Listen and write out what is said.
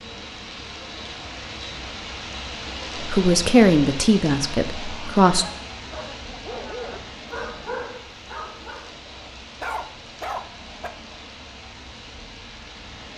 who was carrying the tea basket, crossed.